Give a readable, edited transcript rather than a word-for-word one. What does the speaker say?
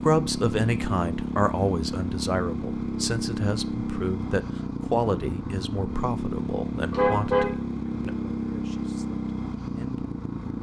Grubs of any kind are always undesirable, since it has been proved that quality is more profitable than quantity.